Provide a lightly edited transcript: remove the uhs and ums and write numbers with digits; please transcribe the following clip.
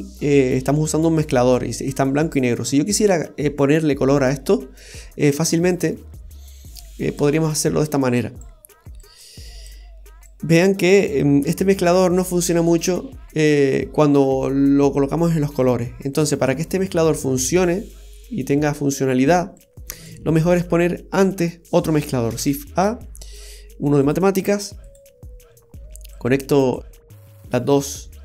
estamos usando un mezclador y está en blanco y negro. Si yo quisiera ponerle color a esto, fácilmente podríamos hacerlo de esta manera. Vean que este mezclador no funciona mucho cuando lo colocamos en los colores. Entonces, para que este mezclador funcione y tenga funcionalidad, lo mejor es poner antes otro mezclador. Shift A, uno de matemáticas, conecto las dos